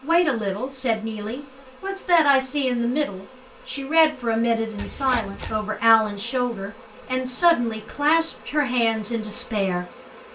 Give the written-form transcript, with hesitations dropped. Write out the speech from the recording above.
"Wait a little," said Neelie. "What's that I see in the middle?" She read for a minute in silence over Allan's shoulder, and suddenly clasped her hands in despair.